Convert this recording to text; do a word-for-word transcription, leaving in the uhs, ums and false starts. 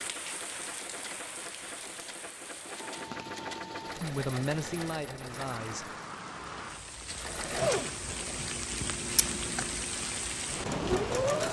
With a menacing light in his eyes.